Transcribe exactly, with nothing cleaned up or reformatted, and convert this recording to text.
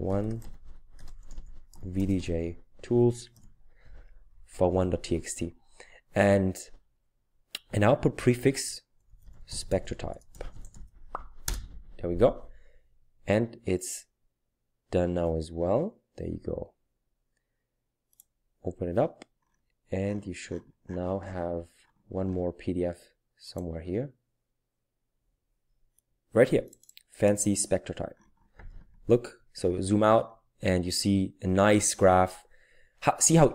one V D J tools for one dot T X T and an output prefix SpectroType. There we go. And it's done now as well. There you go. Open it up and you should now have one more P D F somewhere here. Right here. Fancy SpectroType. Look, so zoom out and you see a nice graph. How, see how